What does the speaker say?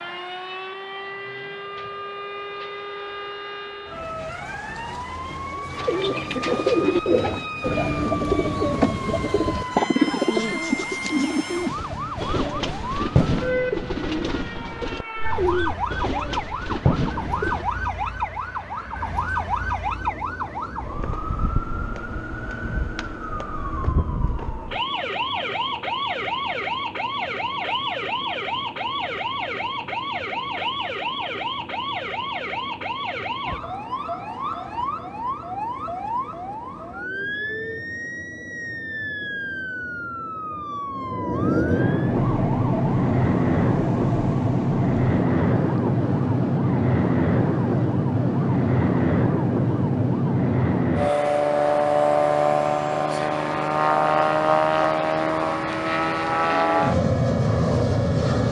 (no speech)